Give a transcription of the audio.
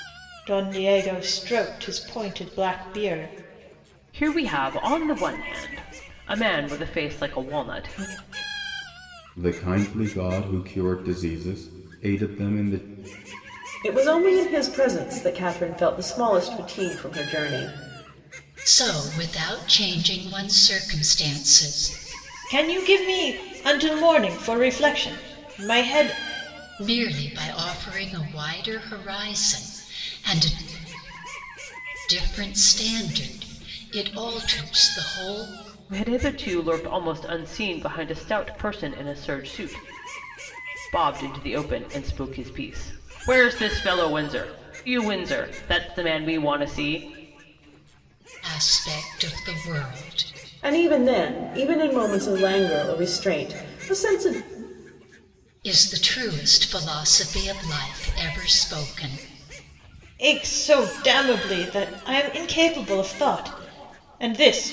Don Diego stroked his pointed black beard. Here we have, on the one hand, a man with a face like a walnut. The kindly god who cured diseases, aided them in the... It was only in his presence that Catherine felt the smallest fatigue from her journey. So, without changing one's circumstances... Can you give me until morning for reflection? My head... Merely by offering a wider horizon and a different standard, it alters the whole... We had hitherto lurked almost unseen behind a stout person in a serge suit. Bobbed into the open and spoke his piece. Where's this fellow Windsor? You Windsor, that's the man we want to see. Aspect of the world. And even then, even in moments of languor or restraint, a sense of... is the truest philosophy of life ever spoken. Aches so damnably that I am incapable of thought, and this